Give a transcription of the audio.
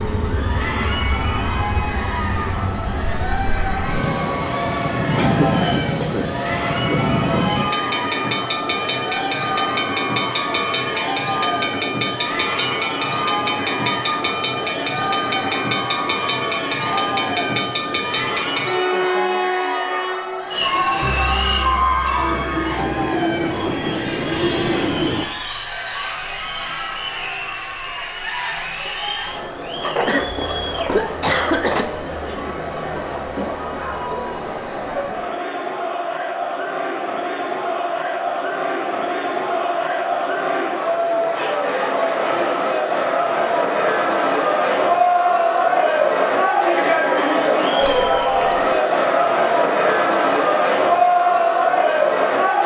(no speech)